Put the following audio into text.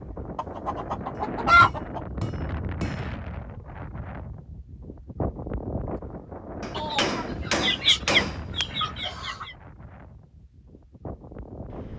(no speech)